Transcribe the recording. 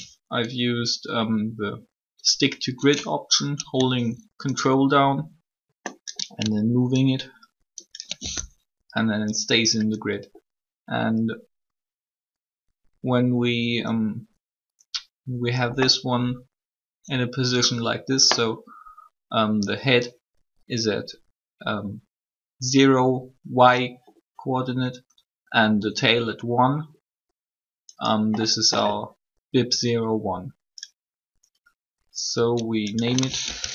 I've used the stick to grid option, holding Control down and then moving it, and then it stays in the grid. And when we have this one in a position like this, so the head is at 0 y coordinate and the tail at 1, this is our BIP01. So we name it